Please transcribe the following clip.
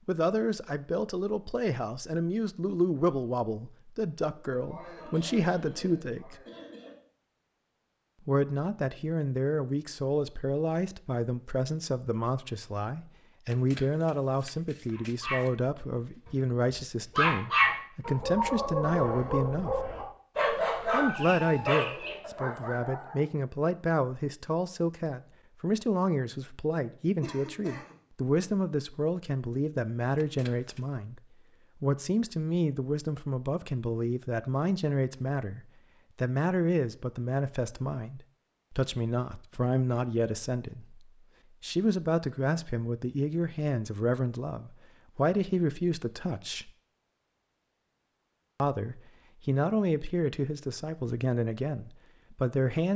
With others, I built a little playhouse and amused Lulu Wibblewobble, the duck girl, when she had the toothache. Were it not that here and there a weak soul is paralyzed by the presence of the monstrous lie, and we dare not allow sympathy to be swallowed up or even righteous disdain, a contemptuous denial would be enough. "I'm glad I did," spoke the rabbit, making a polite bow with his tall silk hat, for Mr. Longears was polite even to a tree. "The wisdom of this world can believe that matter generates mind. What seems to me the wisdom from above can believe that mind generates matter, that matter is but the manifest mind. Touch me not, for I am not yet ascended." She was about to grasp him with the eager hands of reverent love. Why did he refuse the touch? Father, he not only appeared to his disciples again and again, but their hands